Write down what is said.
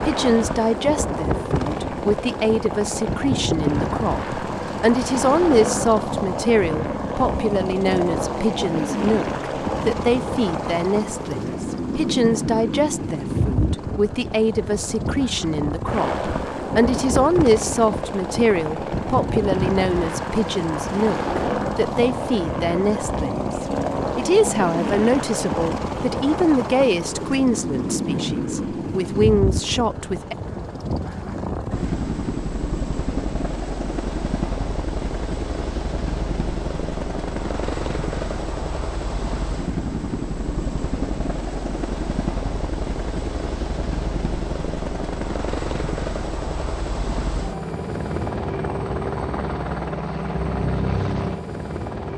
Pigeons digest their food with the aid of a secretion in the crop, and it is on this soft material, popularly known as pigeon's milk, that they feed their nestlings. Pigeons digest their food with the aid of a secretion in the crop, and it is on this soft material, popularly known as pigeon's milk, that they feed their nestlings. It is, however, noticeable that even the gayest Queensland species, with wings shot with